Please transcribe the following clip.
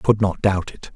could not doubt it.